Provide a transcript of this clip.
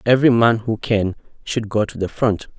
Every man who can should go to the front.